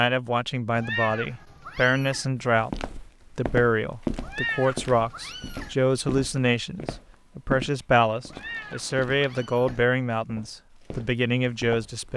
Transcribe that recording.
Night of watching by the body. Barrenness and drought. The burial. The quartz rocks. Joe's hallucinations. A precious ballast. A survey of the gold-bearing mountains. The beginning of Joe's despair.